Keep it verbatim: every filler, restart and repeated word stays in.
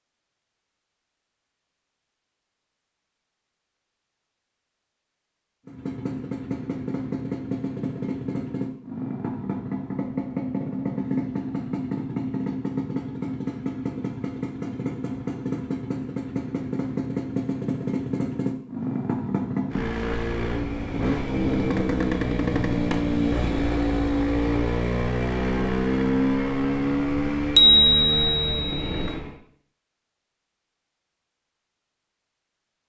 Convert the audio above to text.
(no speech)